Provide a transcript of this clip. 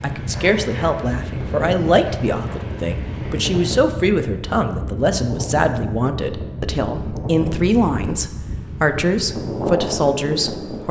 I could scarcely help laughing, for I liked the odd little thing, but she was so free with her tongue that the lesson was sadly wanted. The tale, in 3 lines: archers, foot soldiers,